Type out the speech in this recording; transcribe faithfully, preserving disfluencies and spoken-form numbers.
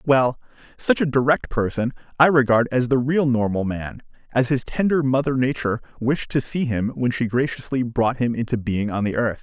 Well, such a direct person I regard as the real normal man, as his tender Mother Nature wished to see him when she graciously brought him into being on the earth.